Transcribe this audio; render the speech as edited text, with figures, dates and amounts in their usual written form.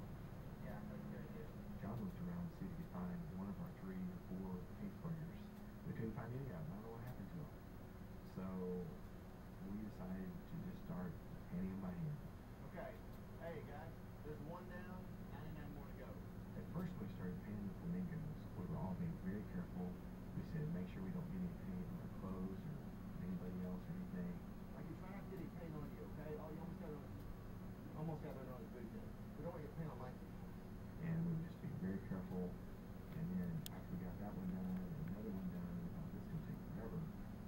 Yeah, I know you got a gift. John looked around to see if he could find one of our 3 or 4 pink players. We couldn't find any of them. I don't know what happened to them. So we decided to just start handing them by hand. Okay. Hey, guys. There's 1 down, 99 more to go. At first, we started painting the flamingos. We were all being very careful. We said, make sure we don't get any paint on our clothes or anybody else or anything. Like, you try not to get any paint on you, okay? Oh, you almost got it on his boot there. We don't want to get paint on my feet. And we were just being very careful. And then after we got that one done and another one done, we thought this is going to take forever.